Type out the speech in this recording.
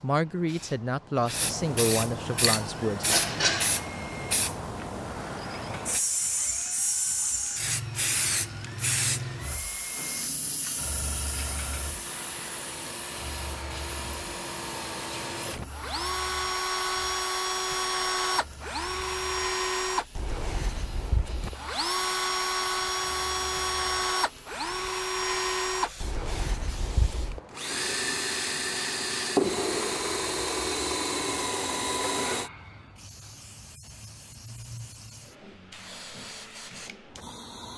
Marguerite had not lost a single one of Chauvelin's woods.